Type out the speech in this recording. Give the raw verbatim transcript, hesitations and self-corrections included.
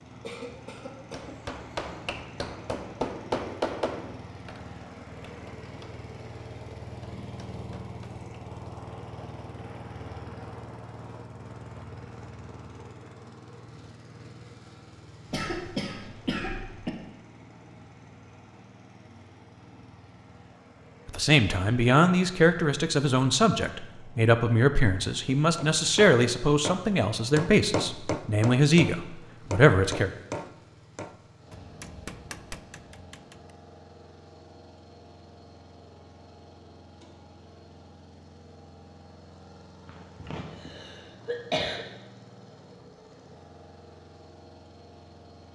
At the same time, beyond these characteristics of his own subject, made up of mere appearances, he must necessarily suppose something else as their basis, namely his ego, whatever its character.